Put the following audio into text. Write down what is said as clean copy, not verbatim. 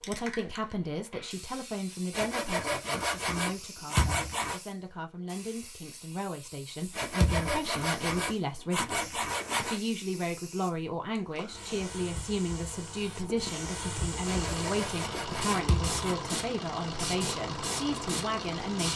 What I think happened is that she telephoned from the General Post Office to some motor car service to send a car from London to Kingston railway station with the impression that it would be less risky. She usually rode with Laurie or Anguish, cheerfully assuming the subdued position befitting a lady in waiting, apparently restored to favour on probation, seized his wagon and made